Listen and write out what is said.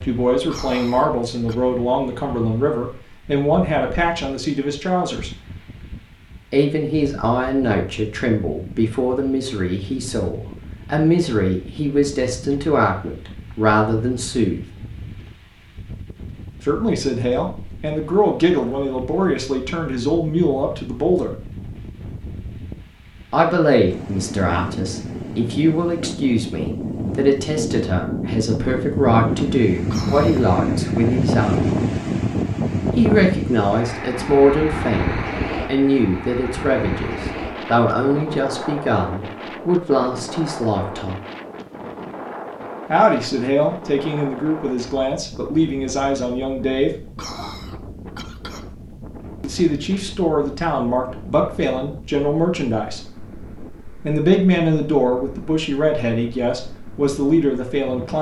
Two boys were playing marbles in the road along the Cumberland River, and one had a patch on the seat of his trousers. Even his iron nature trembled before the misery he saw, a misery he was destined to augment rather than soothe. "Certainly," said Hale, and the girl giggled when he laboriously turned his old mule up to the boulder. "I believe, Mr. Artis, if you will excuse me, that a testator has a perfect right to do what he likes with his own." He recognised its mordant fame and knew that its ravages, though only just begun, would last his lifetime. "Howdy," said Hale, taking in the group with his glance, but leaving his eyes on young Dave. You could see the chief store of the town marked Buck Phelan General Merchandise. And the big man in the door with the bushy red head, he guessed, was the leader of the Phelan clan.